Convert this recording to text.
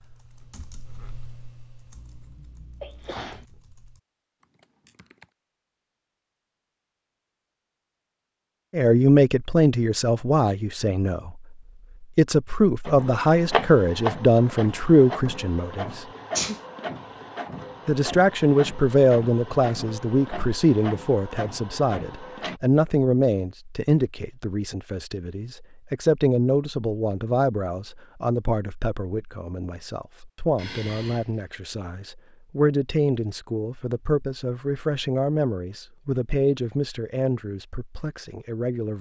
There you make it plain to yourself why you say no. It's a proof of the highest courage if done from true Christian motives. The distraction which prevailed in the classes the week preceding the 4th had subsided, and nothing remained to indicate the recent festivities, excepting a noticeable want of eyebrows on the part of Pepper Whitcomb and myself. Swamped in our Latin exercise, were detained in school for the purpose of refreshing our memories with a page of Mr. Andrews' perplexing irregular